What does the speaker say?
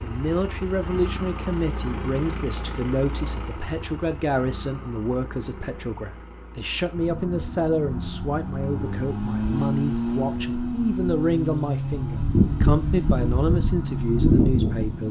The Military Revolutionary Committee brings this to the notice of the Petrograd garrison and the workers of Petrograd. They shut me up in the cellar and swipe my overcoat, my money, watch and even the ring on my finger, accompanied by anonymous interviews in the newspapers.